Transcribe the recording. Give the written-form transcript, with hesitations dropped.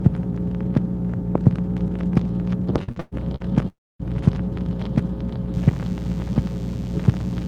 (no speech)